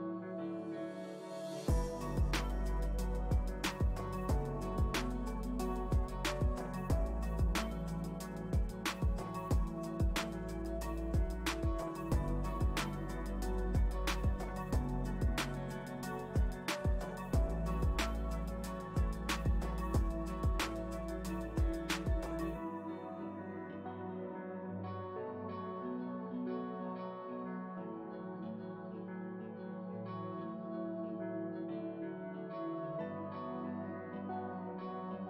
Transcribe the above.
(no speech)